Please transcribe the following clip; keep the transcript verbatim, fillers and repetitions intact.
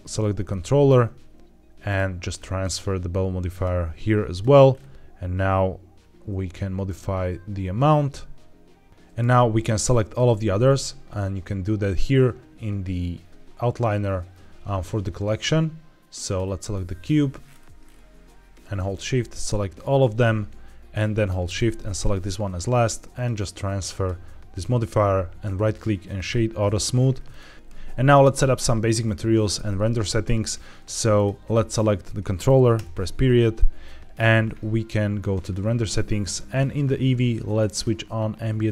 select the controller and just transfer the bevel modifier here as well. And now we can modify the amount. And now we can select all of the others, and you can do that here in the outliner uh, for the collection. So let's select the cube and hold shift, select all of them, and then hold shift and select this one as last, and just transfer this modifier and right click and shade auto smooth. And now let's set up some basic materials and render settings. So let's select the controller, press period, and we can go to the render settings, and in the Eevee let's switch on ambient